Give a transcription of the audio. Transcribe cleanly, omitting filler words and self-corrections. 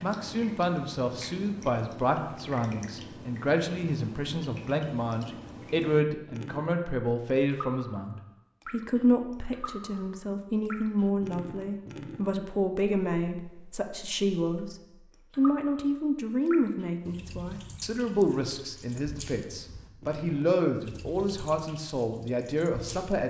Max soon found himself soothed by his bright surroundings, and gradually his impressions of Blancmange, Edward, and Comrade Prebble faded from his mind. He could not picture to himself anything more lovely, but a poor beggar maid, such as she was, he might not even dream of making his wife. Considerable risks in his defence, but he loathed with all his heart and soul the idea of supper at